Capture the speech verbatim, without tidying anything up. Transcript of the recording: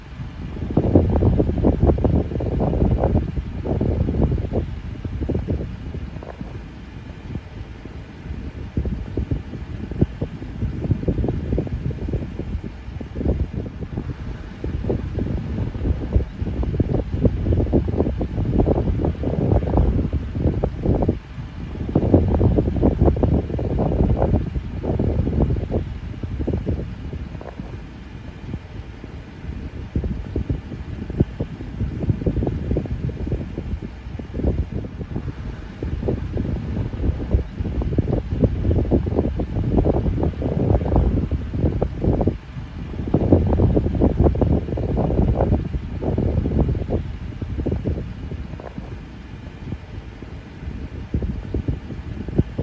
(no speech)